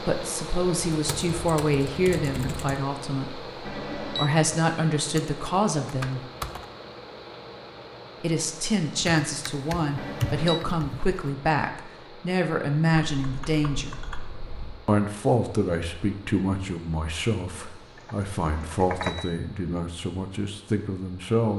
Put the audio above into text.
But suppose he was too far away to hear them, replied Ultima, or has not understood the cause of them. It is 10 chances to 1, but he'll come quickly back, never imagining the danger. Find fault that I speak too much of myself. I find fault that they do not so much as think of themselves.